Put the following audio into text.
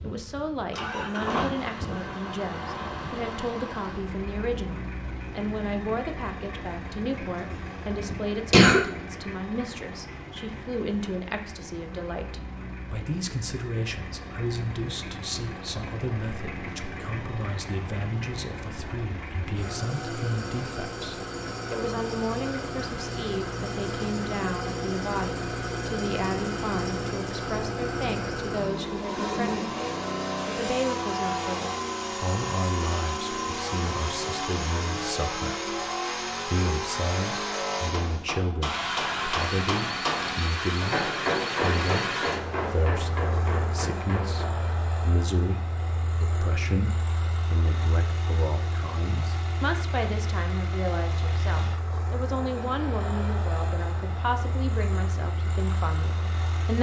It was so light that none but an expert in gems could have told the copy from the original, and when I bore the package back to Newport and displayed its contents to my mistress, she flew into an ecstasy of delight. By these considerations I was induced to seek some other method which would compromise the advantages of the three and be exempt from the defects. It was on the morning of Christmas Eve that they came down in a body to the Abbey farm to express their thanks to those who had befriended them, but the bailiff was not thither. All our lives we've seen our sister Mary suffer, we themselves and in the children, poverty, nakedness, hunger, thirst, sickness, misery, oppression, and neglect of all kinds. You must by this time have realized yourself there was only one woman in the world that I could possibly bring myself to think fondly of, and